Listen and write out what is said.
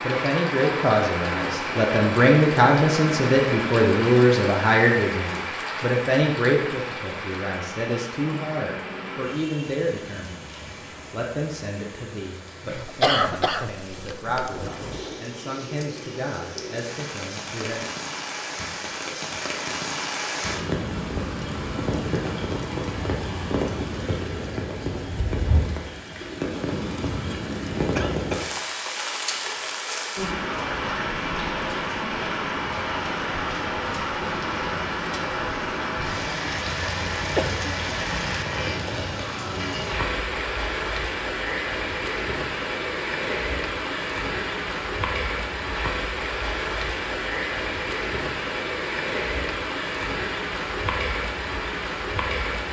But if any great cause arise, let them bring the cognizance of it before the rulers of a higher dignity. But if any great difficulty arise that is too hard for even their determination, let them send it to thee. But form these families of property, and sung hymns to God, as contained herein.